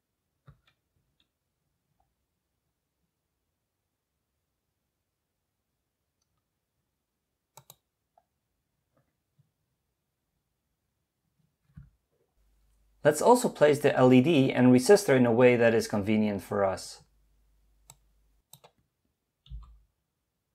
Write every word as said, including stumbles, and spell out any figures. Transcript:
Let's also place the L E D and resistor in a way that is convenient for us.